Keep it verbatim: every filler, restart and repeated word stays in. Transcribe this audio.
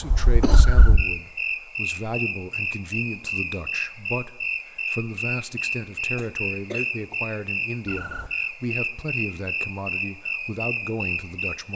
The trade in sandalwood was valuable and convenient to the Dutch, but from the vast extent of territory lately acquired in India, we have plenty of that commodity without going to the Dutch market.